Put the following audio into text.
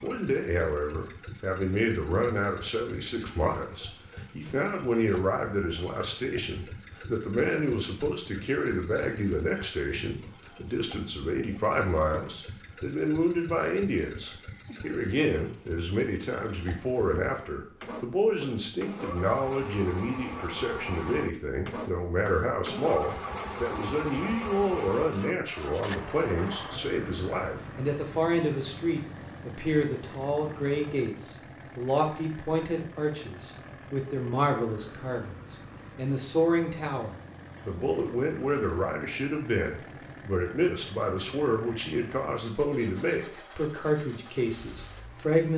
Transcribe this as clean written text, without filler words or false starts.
One day, however, having made the run out of 76 miles, he found when he arrived at his last station that the man who was supposed to carry the bag to the next station, a distance of 85 miles, had been wounded by Indians. Here again, as many times before and after, the boy's instinctive knowledge and immediate perception of anything, no matter how small, that was unusual or unnatural on the plains saved his life. And at the far end of the street appeared the tall gray gates, the lofty pointed arches with their marvelous carvings, and the soaring tower. The bullet went where the rider should have been, but it missed by the swerve which he had caused the pony to make. For cartridge cases, fragments